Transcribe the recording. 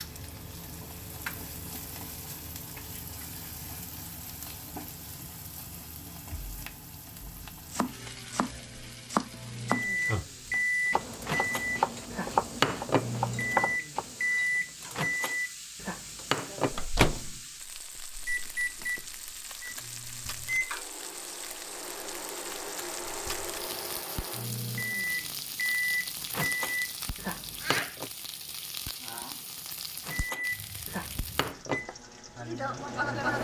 Tidak,